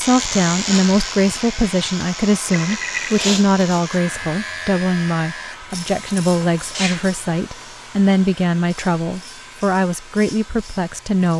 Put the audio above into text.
myself down in the most graceful position I could assume, which was not at all graceful, doubling my objectionable legs out of her sight, and then began my trouble, for I was greatly perplexed to know